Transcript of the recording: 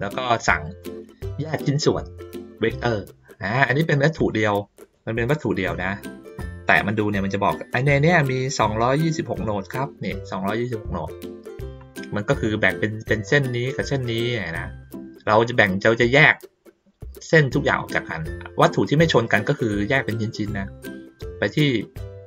แล้วก็สั่งแยกชิ้นส่วนเวกเตอร์อันนี้เป็นวัตถุเดียวมันเป็นวัตถุเดียวนะแต่มันดูเนี่ยมันจะบอกไอ้เนี่ยมี226โนดครับเนี่ย226โนดมันก็คือแบ่งเป็นเส้นนี้กับเส้นนี้นะเราจะแยกเส้นทุกอย่างออกจากกันวัตถุที่ไม่ชนกันก็คือแยกเป็นชิ้นๆนะไปที่